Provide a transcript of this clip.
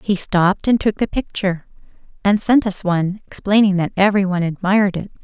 He stopped and took the picture and sent us one, explaining that everyone admired it